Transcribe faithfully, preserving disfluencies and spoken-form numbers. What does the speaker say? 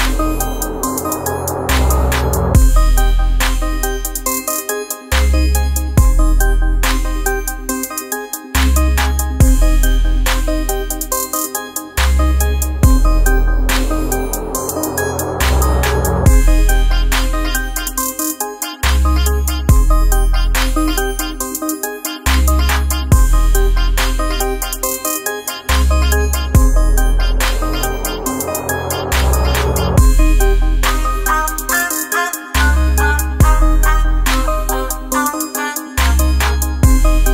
(no speech)